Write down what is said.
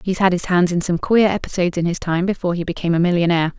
He's had his hands in some queer episodes in his time before he became a millionaire.